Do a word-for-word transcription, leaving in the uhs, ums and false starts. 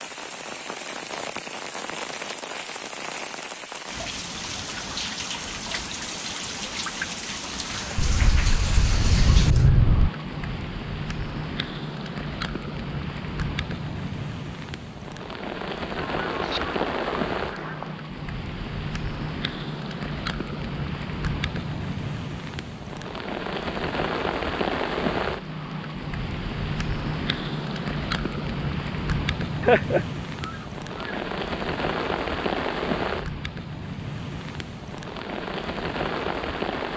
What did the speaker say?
(no speech)